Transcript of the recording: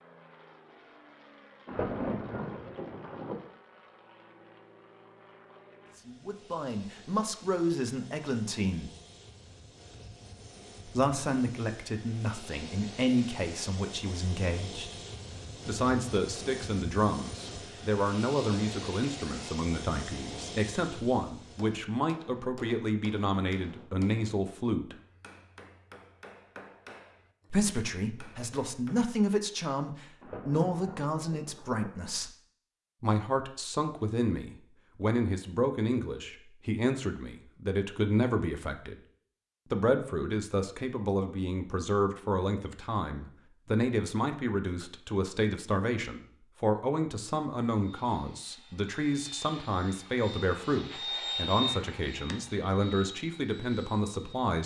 Woodbine, musk roses and eglantine. Larsan neglected nothing in any case on which he was engaged. Besides the sticks and the drums, there are no other musical instruments among the Taipis, except one, which might appropriately be denominated a nasal flute. Presbytery has lost nothing of its charm, nor the garden its brightness. My heart sunk within me when in his broken English he answered me that it could never be affected. The breadfruit is thus capable of being preserved for a length of time. The natives might be reduced to a state of starvation, for owing to some unknown cause, the trees sometimes fail to bear fruit, and on such occasions the islanders chiefly depend upon the supplies